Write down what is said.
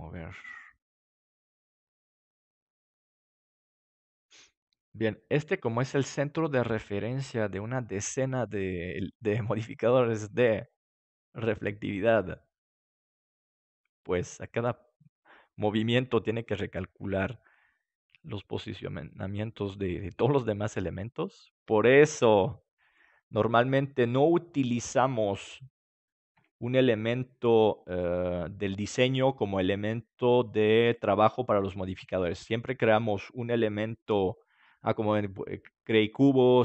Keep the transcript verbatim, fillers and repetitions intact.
ver. Bien, este como es el centro de referencia de una decena de, de modificadores de reflectividad, pues a cada movimiento tiene que recalcular los posicionamientos de, de todos los demás elementos. Por eso, normalmente no utilizamos un elemento uh, del diseño como elemento de trabajo para los modificadores. Siempre creamos un elemento, ah, como en, creé cubos,